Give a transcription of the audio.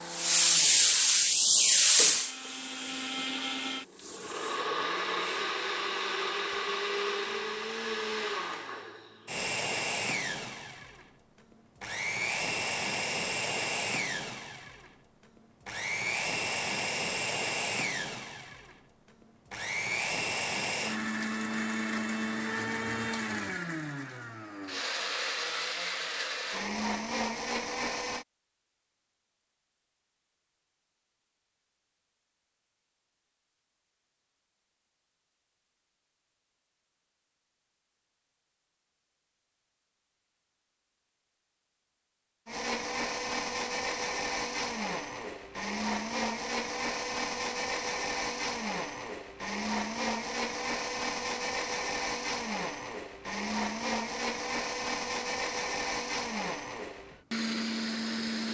(no speech)